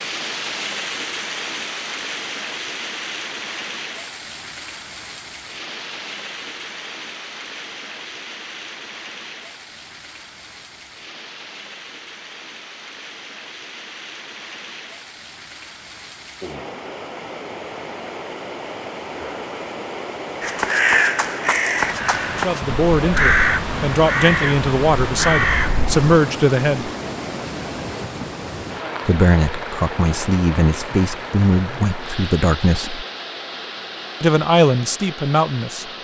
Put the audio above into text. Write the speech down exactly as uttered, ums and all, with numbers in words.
Shove the board into it, and drop gently into the water beside it, submerged to the head. The baronet caught my sleeve, and his face glimmered white through the darkness. Of an island steep and mountainous,